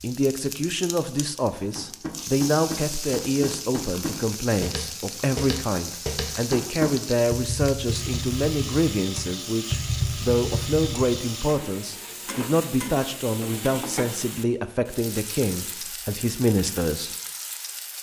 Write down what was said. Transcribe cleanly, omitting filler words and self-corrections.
In the execution of this office, they now kept their ears open to complaints of every kind, and they carried their researches into many grievances which, though of no great importance, could not be touched on without sensibly affecting the king and his ministers.